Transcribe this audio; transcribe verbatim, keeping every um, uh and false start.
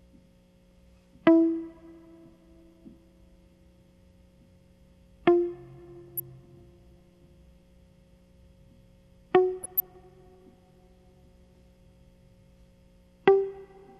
(no speech)